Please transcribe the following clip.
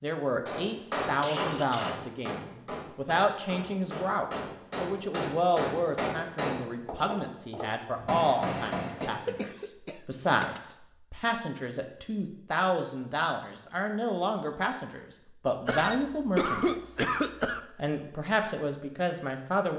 There were 8,000 vows to gain, without changing his grout, for which it was well worth conquering the repugnance he had for all kinds of passengers. Besides, passengers at $2,000 are no longer passengers, but valuable merchandise. And perhaps it was because my father